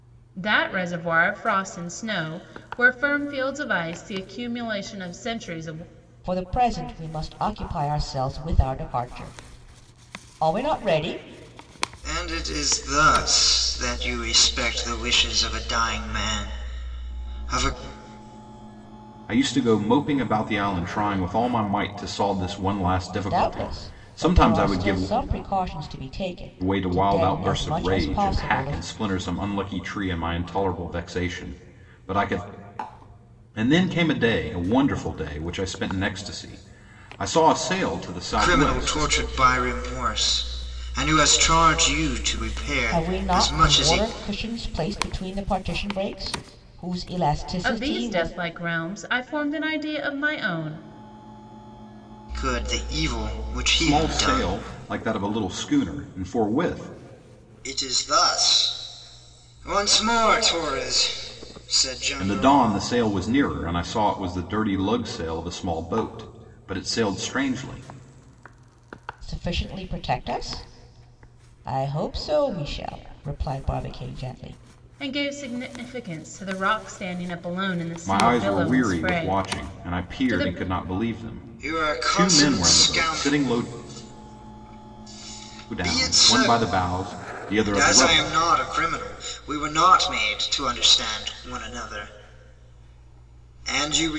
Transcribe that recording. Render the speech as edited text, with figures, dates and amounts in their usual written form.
That reservoir of frost and snow, where firm fields of ice, the accumulation of centuries of... For the present, we must occupy ourselves with our departure. Are we not ready? And it is thus that you respect the wishes of a dying man, I used to go moping about the island trying with all my might to solve this one last difficulty. Doubtless. Sometimes I would give some precautions to be taken way to wild outbursts of rage and hack and splinter some unlucky tree in my intolerable vexation. But I could... And then came a day, a wonderful day, which I spent in ecstasy. I saw a sail to the southwest. Criminal tortured by remorse, and who has charged you to repair as much as he... Have we not water cushions placed between the partition breaks, whose elasticity... Of these death-like realms, I formed an idea of my own. Could the evil which he had done... Small sail, like that of a little schooner, and forthwith. It is thus. Once more, Torres, said John. In the dawn, the sail was nearer, and I saw it was the dirty lug sail of a small boat, but it sailed strangely. Sufficiently protect us? I hope so, Michel, replied Barbicane gently, and gave significance to the rock standing up alone in the sea. My eyes were weary with watching, and I peered and could not believe them. You are 2 men were on the boat, sitting low down, one by the bows, the other at the rudder. As I am not a criminal, we were not made to understand one another. And you